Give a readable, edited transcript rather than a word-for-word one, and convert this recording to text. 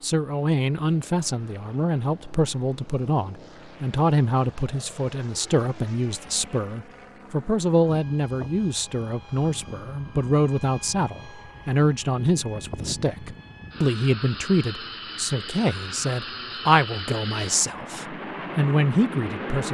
Sir Owain unfastened the armor and helped Percival to put it on, and taught him how to put his foot in the stirrup and use the spur, for Percival had never used stirrup nor spur, but rode without saddle, and urged on his horse with a stick. He had been treated. Sir Kay said, "I will go myself," and when he greeted Percival